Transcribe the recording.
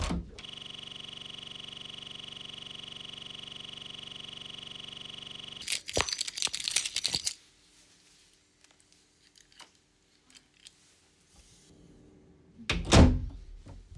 (no speech)